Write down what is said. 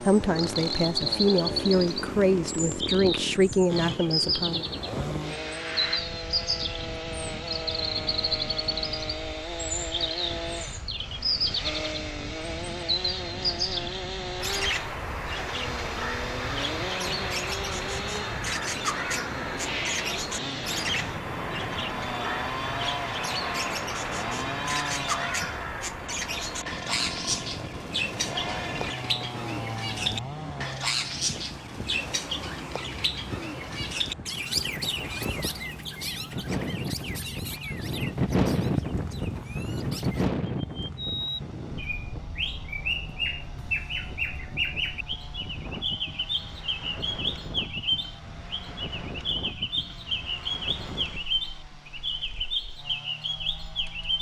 Sometimes they pass a female fury crazed with drink shrieking anathemas upon it.